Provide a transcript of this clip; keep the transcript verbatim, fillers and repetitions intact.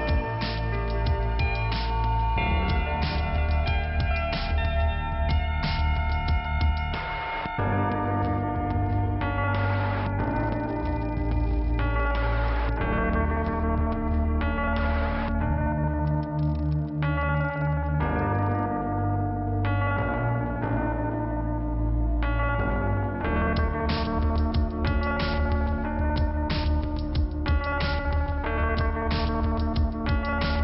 (no speech)